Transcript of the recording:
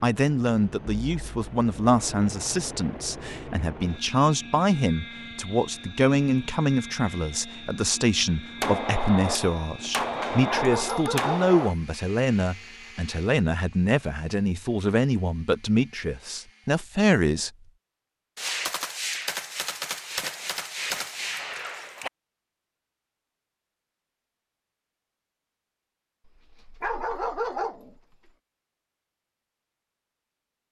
I then learned that the youth was one of Larsan's assistants and had been charged by him to watch the going and coming of travellers at the station of Epinay-sur-Orge. Demetrius thought of no one but Helena, and Helena had never had any thought of anyone but Demetrius. Now fairies...